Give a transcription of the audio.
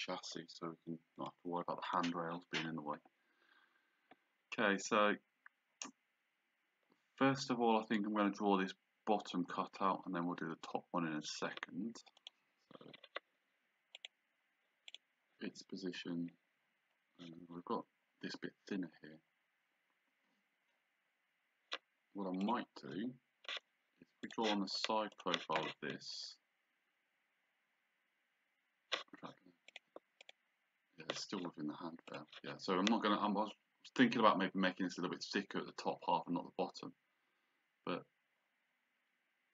chassis, so we can not have to worry about the handrails being in the way. Okay, so first of all, I think I'm going to draw this bottom cutout, and then we'll do the top one in a second. So its position, and we've got this bit thinner here. What I might do is, if we draw on the side profile of this, yeah, it's still within the handrail. Yeah, so I'm not going to. I was thinking about maybe making this a little bit thicker at the top half and not the bottom, but